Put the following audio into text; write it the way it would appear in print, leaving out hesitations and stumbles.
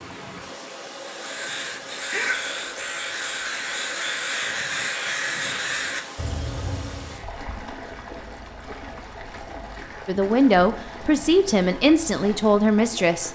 through the window, perceived him, and instantly told her mistress.